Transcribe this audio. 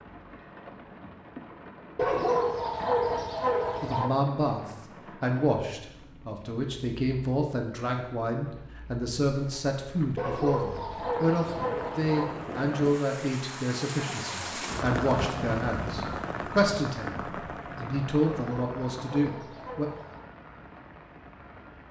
for the hammam bath, and washed, after which they came forth and drank wine, and the servants set food before them, whereof they and Jonah ate their sufficiency, and washed their hands, questioned him, and he told them what was to do.